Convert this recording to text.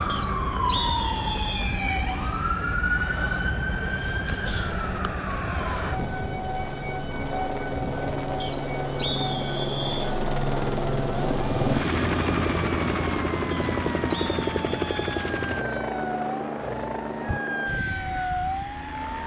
(no speech)